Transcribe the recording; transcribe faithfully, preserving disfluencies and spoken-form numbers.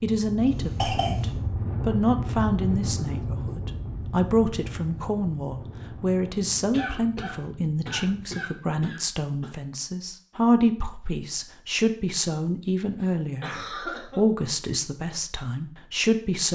It is a native plant, but not found in this neighbourhood. I brought it from Cornwall, where it is so plentiful in the chinks of the granite stone fences. Hardy poppies should be sown even earlier. August is the best time, should be sown